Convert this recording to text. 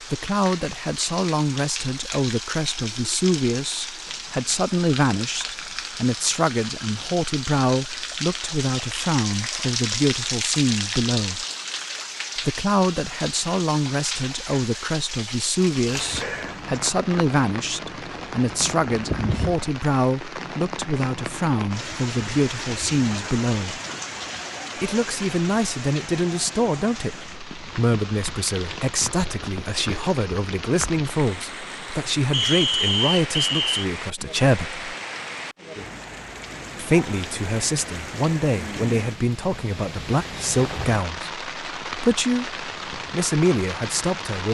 The cloud that had so long rested over the crest of Vesuvius had suddenly vanished, and its rugged and haughty brow looked without a frown over the beautiful scene below. The cloud that had so long rested over the crest of Vesuvius had suddenly vanished, and its rugged and haughty brow looked without a frown over the beautiful scenes below. "It looks even nicer than it did in the store, don't it?" murmured Miss Priscilla, ecstatically as she hovered over the glistening folds that she had draped in riotous luxury across the chair-back. Faintly to her sister one day when they had been talking about the black silk gowns. "But you..." Miss Amelia had stopped her with